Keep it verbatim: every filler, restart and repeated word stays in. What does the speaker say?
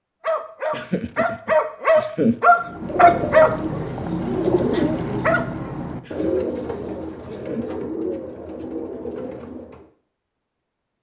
(no speech)